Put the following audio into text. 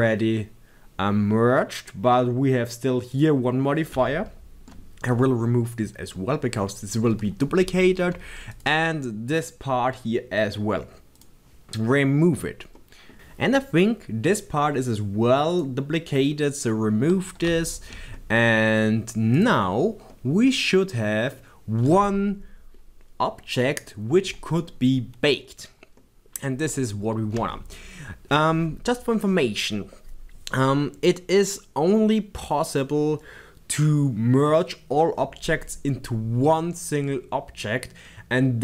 already merged, but we have still here one modifier. I will remove this as well because this will be duplicated, and this part here as well. Remove it. And I think this part is as well duplicated, so remove this. And now we should have one object which could be baked. And this is what we want. Just for information, it is only possible to merge all objects into one single object, and